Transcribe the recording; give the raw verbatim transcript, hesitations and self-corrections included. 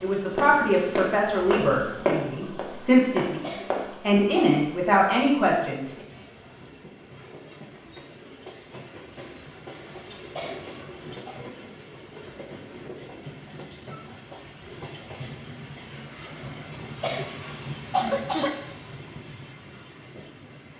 It was the property of Professor Lieber, since deceased, and in it, without any questions,